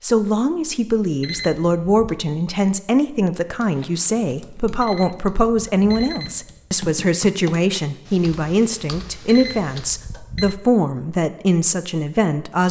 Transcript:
So long as he believes that Lord Warburton intends anything of the kind you say, Papa won't propose anyone else. This was her situation. He knew by instinct, in advance, the form that in such an event